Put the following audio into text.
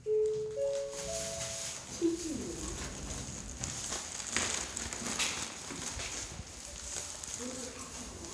(no speech)